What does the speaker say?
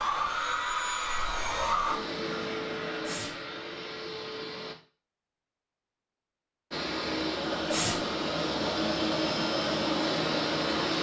(no speech)